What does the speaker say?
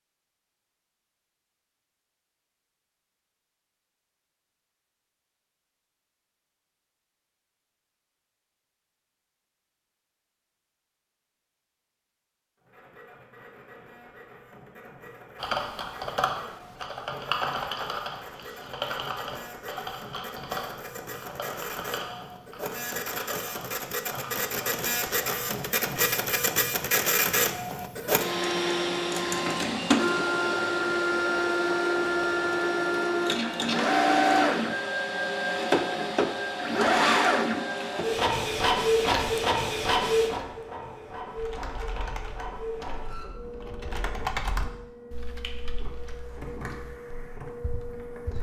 (no speech)